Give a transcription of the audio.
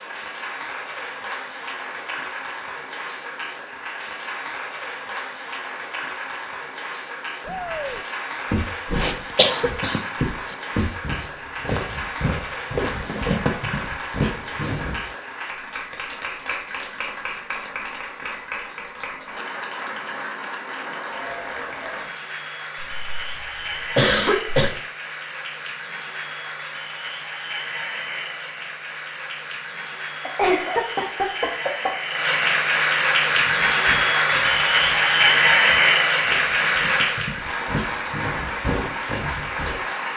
(no speech)